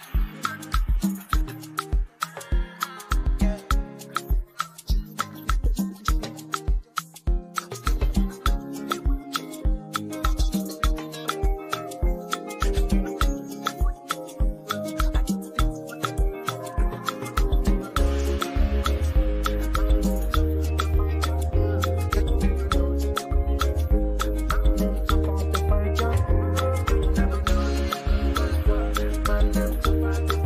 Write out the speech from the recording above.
(no speech)